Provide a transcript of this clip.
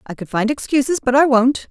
I could find excuses, but I won't.